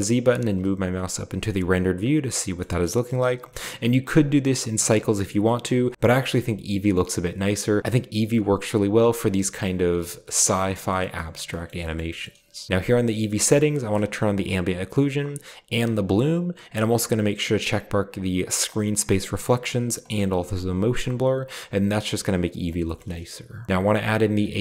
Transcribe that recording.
Z button and move my mouse up into the rendered view to see what that is looking like. And you could do this in cycles if you want to, but I actually think Eevee looks a bit nicer. I think Eevee works really well for these kind of sci-fi abstract animations. Now here on the Eevee settings, I want to turn on the ambient occlusion and the bloom, and I'm also going to make sure to checkmark the screen space reflections and also the motion blur, and that's just going to make Eevee look nicer. Now I want to add in the